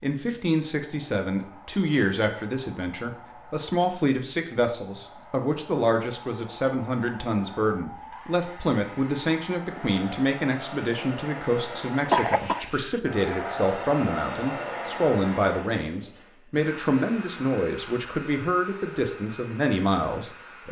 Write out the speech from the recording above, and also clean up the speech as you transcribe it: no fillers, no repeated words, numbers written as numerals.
In 1567, 2 years after this adventure, a small fleet of 6 vessels, of which the largest was of 700 tons burden, left Plymouth with the sanction of the Queen to make an expedition to the coasts of Mexico, which precipitated itself from the mountain, swollen by the rains, made a tremendous noise which could be heard at the distance of many miles,